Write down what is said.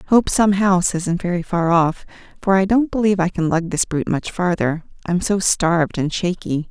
Hope-Some House isn't very far off, for I don't believe I can lug this brute much farther. I'm so starved and shaky.